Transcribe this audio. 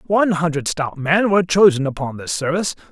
100 stout men were chosen upon this service,